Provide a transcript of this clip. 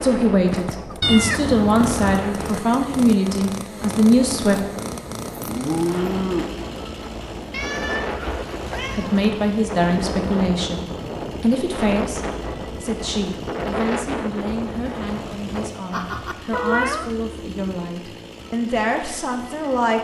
So he waited, and stood on one side with profound humility as the news had made by his daring speculation. "And if it fails?" said she, advancing and laying her hand on his arm, her eyes full of eager light. "And there's something like